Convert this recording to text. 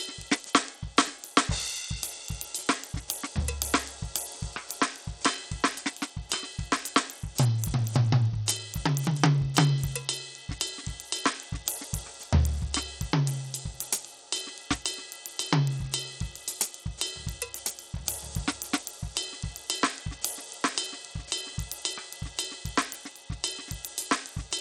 (no speech)